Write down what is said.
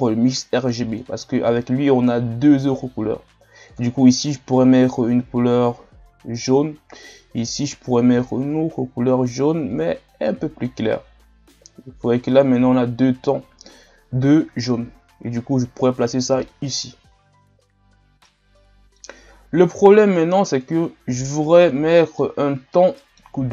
pour le mix RGB, parce qu'avec lui on a 2 autres couleurs. Du coup ici je pourrais mettre une couleur jaune, ici je pourrais mettre une autre couleur jaune mais un peu plus claire. Vous voyez que là maintenant on a 2 tons de jaune, et du coup je pourrais placer ça ici. Le problème maintenant c'est que je voudrais mettre un ton